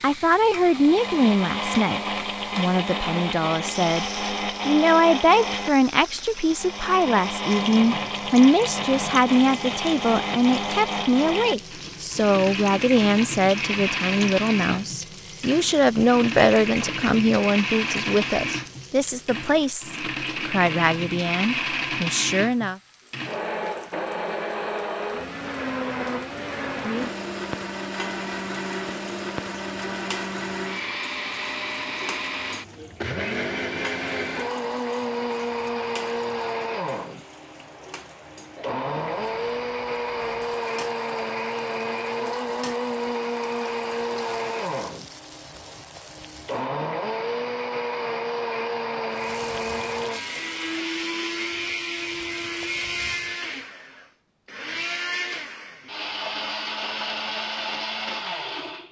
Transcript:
"I thought I heard niggling last night," one of the penny dolls said. "You know I begged for an extra piece of pie last evening, when Mistress had me at the table, and it kept me awake." So Raggedy Ann said to the tiny little mouse, "You should have known better than to come here when Boots is with us." "This is the place!" cried Raggedy Ann, and sure enough,